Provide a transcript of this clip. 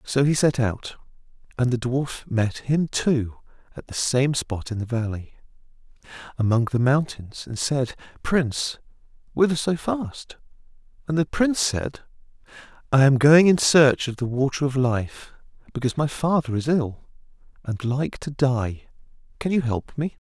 So he set out, and the dwarf met him too at the same spot in the valley, among the mountains, and said, "Prince, whither so fast?" And the prince said, "I am going in search of the water of life, because my father is ill, and like to die. Can you help me?"